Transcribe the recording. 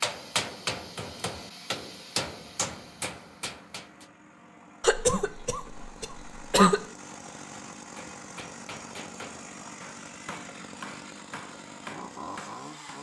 (no speech)